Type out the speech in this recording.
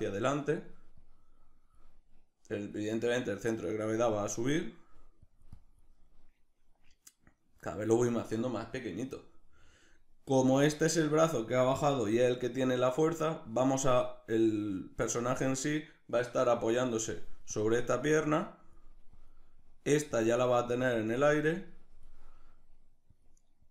Y adelante. Evidentemente el centro de gravedad va a subir. Cada vez lo voy haciendo más pequeñito. Como este es el brazo que ha bajado y es el que tiene la fuerza, el personaje en sí va a estar apoyándose sobre esta pierna. Esta ya la va a tener en el aire.